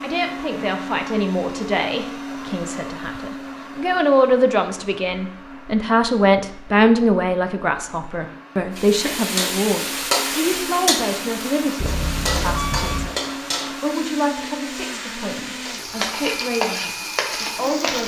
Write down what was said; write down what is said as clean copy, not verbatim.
I don't think they'll fight any more today, King said to Hatter. Go and order the drums to begin. And Hatter went, bounding away like a grasshopper. They should have a reward. Will you fly away to your liberty? Asked the princess. Or would you like to have a fixed appointment? As court ravens, with all the